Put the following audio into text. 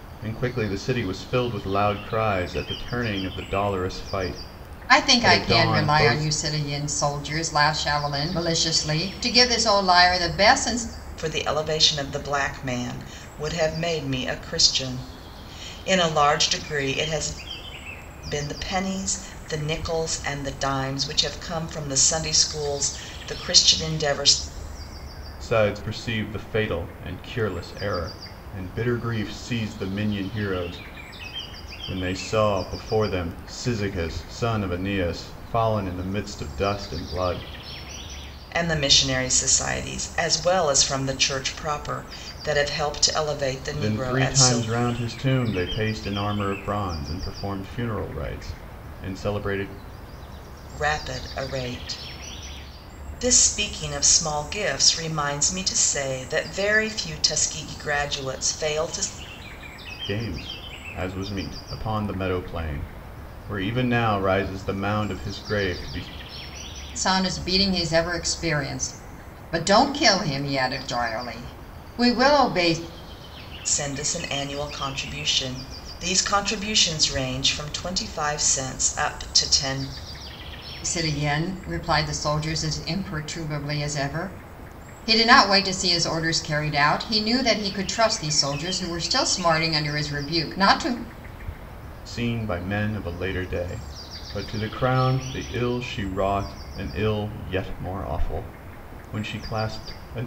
And quickly the city was filled with loud cries at the turning of the dolorous fight. I think I can rely on you civilian soldiers, laughed Chauvelin maliciously, to give this old liar the best and for the elevation of the black man would have made me a Christian. In a large degree it has been the pennies, the nickels, and the dimes which have come from the Sunday schools, the Christian endeavors. Besides perceived the fatal and cureless error, and bitter grief seized the minion heroes when they saw before them Cyzicus, son of Aeneas, fallen in the midst of dust and blood. And the missionary societies, as well as from the church proper, that have helped to elevate the Negro. Then 3 times round his tomb they paced in armor of bronze, and performed funeral rites, and celebrated rapid arrate. This speaking of small gifts reminds me to say that very few Tuskegee graduates fail to games, as was meet, upon the meadow plain, where even now rises the mound of his grave to be. Soundest beating he's ever experienced. But don't kill him, he added dryly. We will obey. Send us an annual contribution. These contributions range from 25 cents up to 10. Citoyen, replied the soldiers as imperturbably as ever. He did not wait to see his orders carried out. He knew that he could trust these soldiers, who were still smarting under his rebuke, not to seen by men of a later day, but to the crown the ill she wrought, and ill yet more awful, when she clasped